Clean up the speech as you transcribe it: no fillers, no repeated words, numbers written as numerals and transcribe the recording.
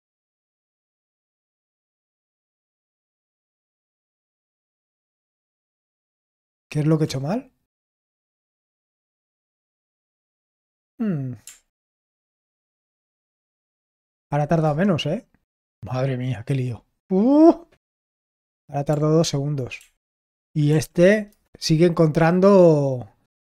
¿Qué es lo que he hecho mal? Ahora ha tardado menos, ¿eh? Madre mía, qué lío. Ahora ha tardado 2 segundos. Y este sigue encontrando